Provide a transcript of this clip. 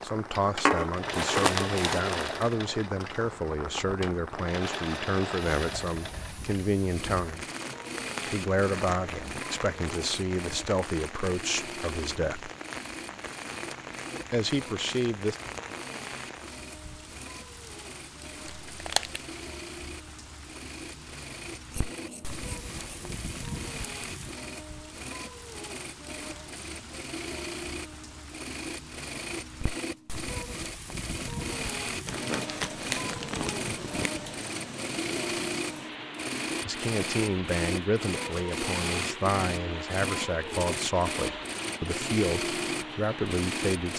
Some tossed them unconcernedly down. Others hid them carefully, asserting their plans to return for them at some convenient time. He glared about him, expecting to see the stealthy approach of his death. As he perceived this, canteen banged rhythmically upon his thigh, and his haversack balled softly, for the field rapidly faded